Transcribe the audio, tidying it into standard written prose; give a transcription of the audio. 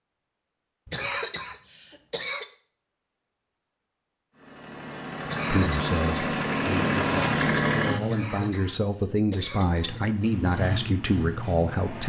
Peter said, "When you fall and find yourself a thing despised, I need not ask you to recall how